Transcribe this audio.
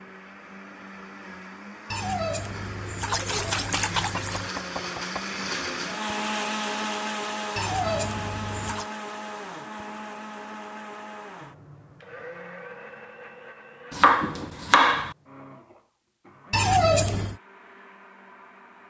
(no speech)